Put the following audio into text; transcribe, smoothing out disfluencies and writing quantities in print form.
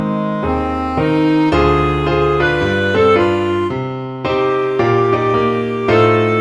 (no speech)